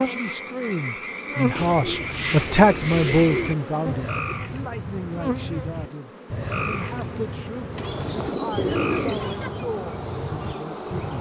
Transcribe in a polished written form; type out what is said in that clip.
He screamed, and harsh, attacked my bulls confounded. Lightning like she darted, passing half the troops, with high and low and sore, to the great king